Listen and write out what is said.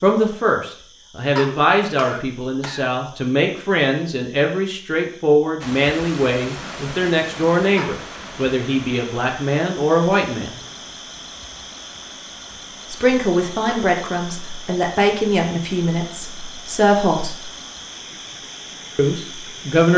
From the first, I have advised our people in the South to make friends in every straightforward, manly way with their next-door neighbor, whether he be a black man or a white man. Sprinkle with fine breadcrumbs and let bake in the oven a few minutes. Serve hot. Governor